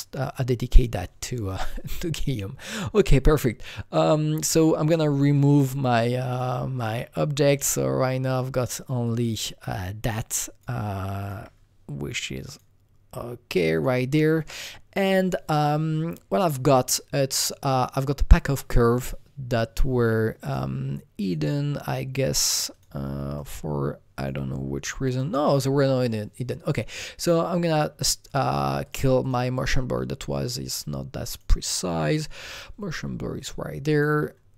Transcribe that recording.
dedicate that to Guillaume. Okay, perfect. So I'm gonna remove my my object. So right now I've got only that, which is okay right there. And what I've got, it's I've got a pack of curves that were hidden, I guess, for I don't know which reason. No, they were not hidden. Okay, so I'm gonna kill my motion blur. That is not that precise. Motion blur is right there.